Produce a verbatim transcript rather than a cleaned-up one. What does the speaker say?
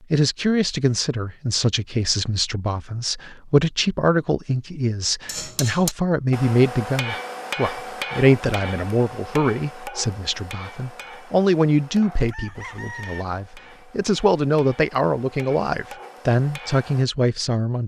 It is curious to consider, in such a case as Mister Botham's, what a cheap article ink is, and how far it may be made to go. "Well, it ain't that I'm in a mortal hurry," said Mister Botham. "Only when you do pay people for looking alive, it's as well to know that they are looking alive." Then, tucking his wife's arm